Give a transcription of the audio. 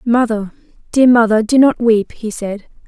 "Mother, dear mother, do not weep," he said.